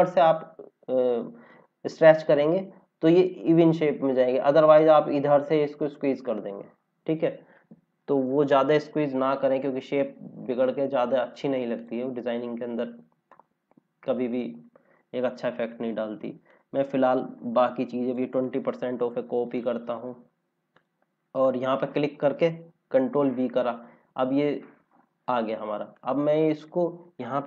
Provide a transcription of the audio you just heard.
से आप स्ट्रेच करेंगे तो ये इवन शेप में जाएंगे, अदरवाइज आप इधर से इसको स्क्वीज कर देंगे, ठीक है। तो वो ज़्यादा स्क्वीज ना करें क्योंकि शेप बिगड़ के ज़्यादा अच्छी नहीं लगती है, वो डिज़ाइनिंग के अंदर कभी भी एक अच्छा इफेक्ट नहीं डालती। मैं फ़िलहाल बाकी चीज़ें भी 20% ऑफ कॉपी करता हूँ और यहाँ पे क्लिक करके Ctrl V करा, अब ये आ गया हमारा। अब मैं इसको यहाँ